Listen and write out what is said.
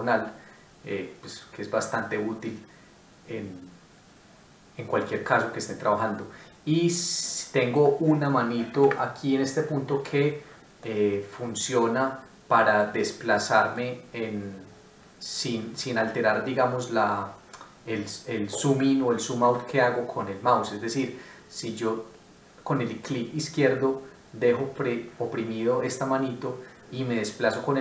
pues, que es bastante útil en cualquier caso que estén trabajando. Y tengo una manito aquí en este punto que funciona para desplazarme sin alterar, digamos, el zoom in o el zoom out que hago con el mouse. Es decir, si yo con el clic izquierdo dejo oprimido esta manito y me desplazo con el